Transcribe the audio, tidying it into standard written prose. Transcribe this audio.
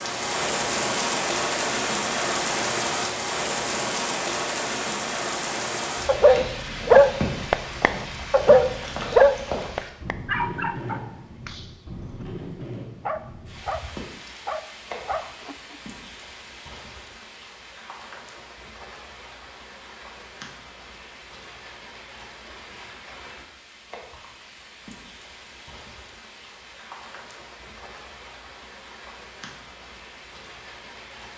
(no speech)